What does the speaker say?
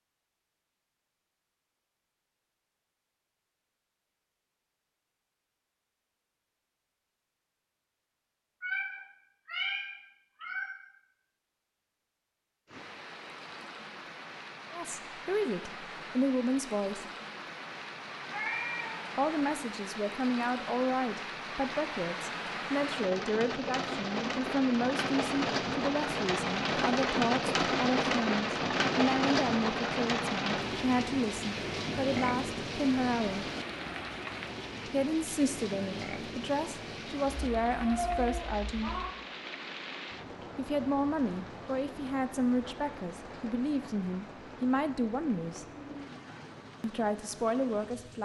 Yes, read it, in a woman's voice. All the messages were coming out all right, but backwards. Naturally, the reproduction would be from the most recent to the less recent, other thoughts, other feelings. Amanda admitted to her time. She had to listen, but at last came her hour. He had insisted on it, the dress she was to wear on his first outing. If he had more money, or if he had some rich backers who believed in him, he might do wonders. He tried to spoil the work as a